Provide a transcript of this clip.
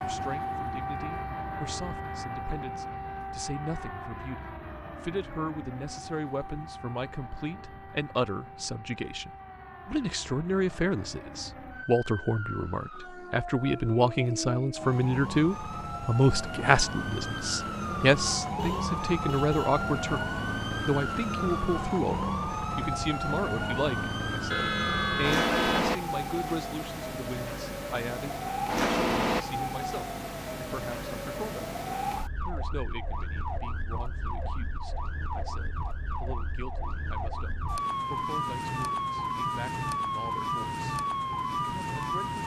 her strength and dignity, her softness and dependency, to say nothing of her beauty, fitted her with the necessary weapons for my complete and utter subjugation. What an extraordinary affair this is, Walter Hornby remarked, after we had been walking in silence for a minute or two. A most ghastly business. Yes, things have taken a rather awkward turn, though I think you will pull through all right. You can see him tomorrow if you like, I said. And, casting my good resolutions to the winds, I added, I shall see him myself, and perhaps Dr. Corbett. There is no ignominy in being wrongfully accused, I said, a little guiltily, I must own, for Thorndyke's words came back to me in all their force.